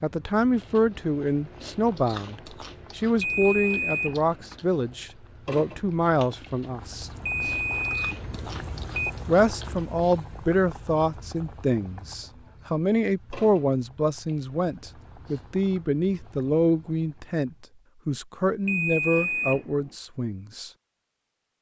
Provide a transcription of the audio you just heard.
At the time referred to in Snowbound, she was boarding at the Rocks village about 2 miles from us. Rest from all bitter thoughts and things. How many a poor one's blessings went with thee beneath the low green tent, whose curtain never outward swings.